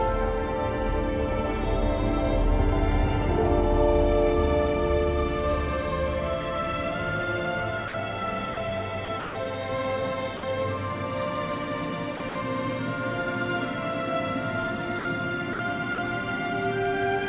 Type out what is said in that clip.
(no speech)